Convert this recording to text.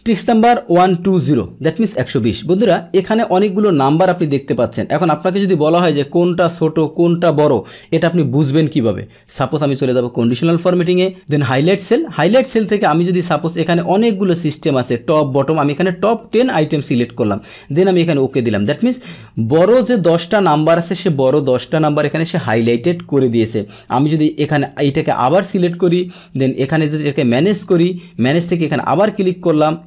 Tricks number 120, that means 120। বন্ধুরা এখানে অনেকগুলো নাম্বার আপনি দেখতে পাচ্ছেন। এখন আপনাকে যদি বলা হয় যে কোনটা ছোট কোনটা বড়, এটা আপনি বুঝবেন কিভাবে? সাপোজ আমি চলে যাব কন্ডিশনাল ফরম্যাটিংয়ে, দেন হাইলাইট সেল থেকে আমি যদি সাপোজ এখানে অনেকগুলো সিস্টেম আছে টপ বটম, আমি এখানে টপ 10 আইটেম সিলেক্ট করলাম, দেন আমি এখানে ওকে দিলাম। দ্যাট মিনস বড় যে 10টা নাম্বার আছে সে বড় 10টা নাম্বার এখানে সে হাইলাইটেড করে দিয়েছে। আমি যদি এখানে এইটাকে আবার সিলেক্ট করি, দেন এখানে যদি এটাকে ম্যানেজ করি, ম্যানেজ থেকে এখানে আবার ক্লিক করলাম,